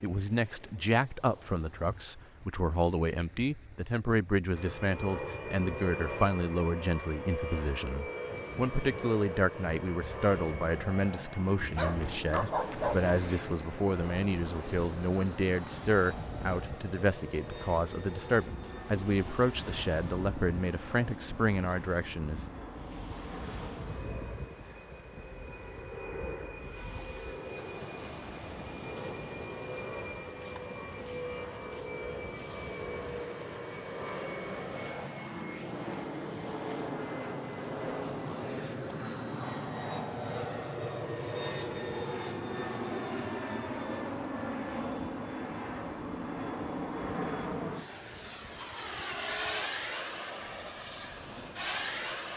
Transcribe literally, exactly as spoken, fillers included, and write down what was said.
It was next jacked up from the trucks, which were hauled away empty, the temporary bridge was dismantled, and the girder finally lowered gently into position. One particularly dark night we were startled by a tremendous commotion in this shed, but as this was before the man-eaters were killed, no one dared stir out to investigate the cause of the disturbance. As we approached the shed, the leopard made a frantic spring in our direction.